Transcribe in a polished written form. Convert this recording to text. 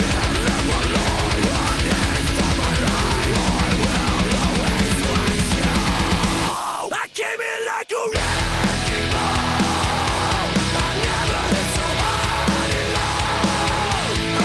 (no speech)